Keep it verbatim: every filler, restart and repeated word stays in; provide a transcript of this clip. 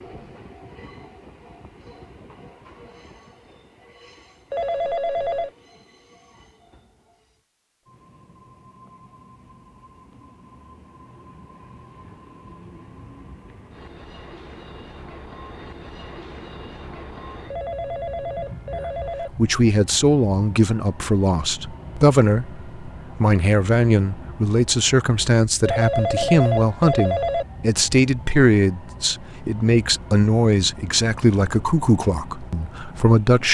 which we had so long given up for lost. Governor Mynheer Vanyan relates a circumstance that happened to him while hunting. At stated periods, it makes a noise exactly like a cuckoo clock. From a Dutch